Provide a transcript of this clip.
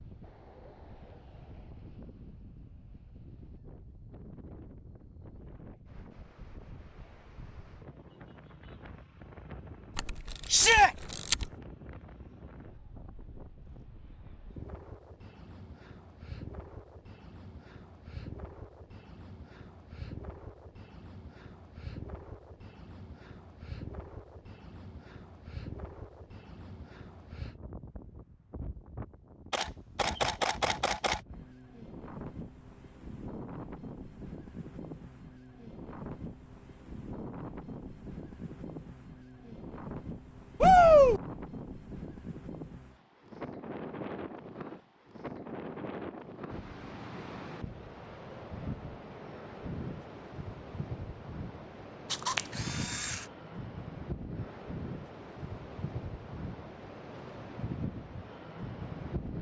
Shit!